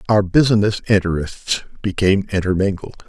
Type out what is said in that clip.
Our business interests became intermingled.